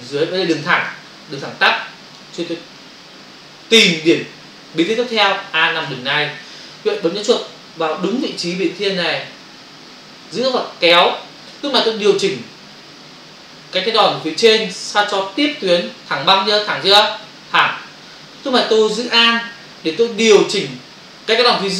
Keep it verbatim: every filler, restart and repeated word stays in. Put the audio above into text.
dưới đây đường thẳng, đường thẳng tắp. Cho tôi tìm điểm biến thiên tiếp theo A năm đường này. Vậy bấm nhấn chuột vào đúng vị trí biến thiên này, giữ và kéo. Lúc mà tôi điều chỉnh cái cái đòn phía trên sao cho tiếp tuyến thẳng băng chưa, thẳng chưa, thẳng. Lúc mà tôi giữ An để tôi điều chỉnh cái cái đòn phía